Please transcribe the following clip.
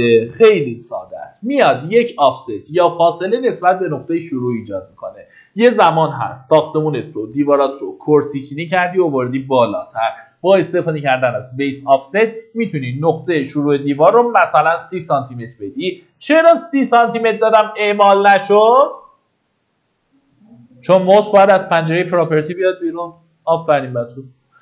خیلی ساده است. میاد یک آفست یا فاصله نسبت به نقطه شروع ایجاد میکنه. یه زمان هست ساختمونت رو، دیوارات رو کرسی چینی کردی و آوردی بالاتر. با استفاده کردن از بیس آفست میتونی نقطه شروع دیوار رو مثلا 30 سانتی متر بدی. چرا 30 سانتی متر دادم اعمال نشد؟ چون موس باید از پنجره پراپرتی بیاد بیرون. آفرین بچه‌ها.